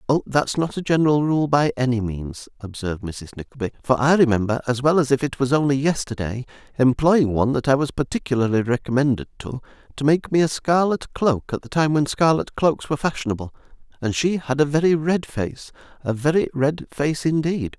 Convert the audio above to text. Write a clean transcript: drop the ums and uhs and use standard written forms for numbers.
"Oh, that's not a general rule by any means," observed Mrs. Nickleby, "for I remember, as well as if it was only yesterday, employing one that I was particularly recommended to make me a scarlet cloak at the time when scarlet cloaks were fashionable, and she had a very red face indeed."